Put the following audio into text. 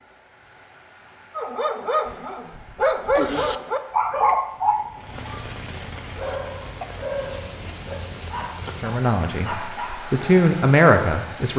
Terminology. The tune America is